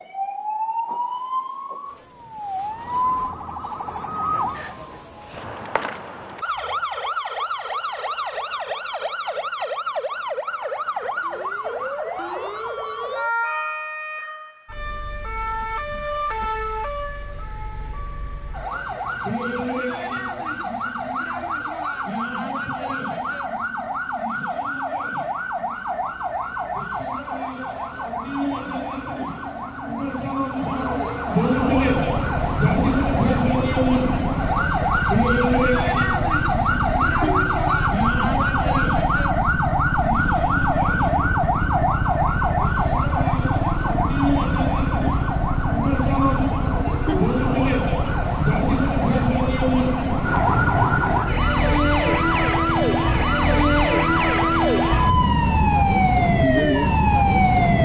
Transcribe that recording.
(no speech)